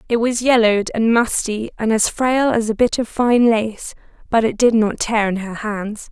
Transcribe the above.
It was yellowed and musty and as frail as a bit of fine lace, but it did not tear in her hands.